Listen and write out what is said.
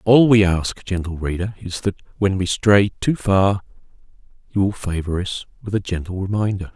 All we ask, gentle reader, is that when we stray too far, you will favour us with a gentle reminder.